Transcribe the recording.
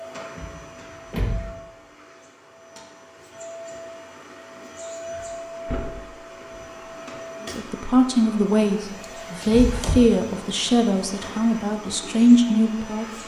The parting of the ways, a vague fear of the shadows that hung about the strange new path